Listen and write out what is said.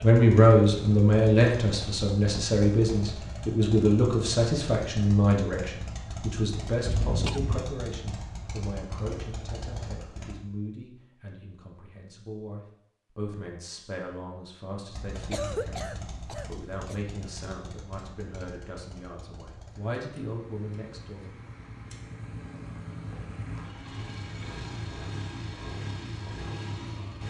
When we rose and the mayor left us for some necessary business, it was with a look of satisfaction in my direction, which was the best possible preparation for my approach of tete-a-tete with his moody and incomprehensible wife. Both men sped along as fast as their feet could carry, but without making a sound that might have been heard a dozen yards away. Why did the old woman next door